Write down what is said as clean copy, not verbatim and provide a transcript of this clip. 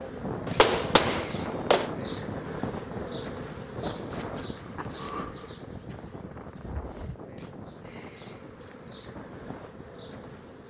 (no speech)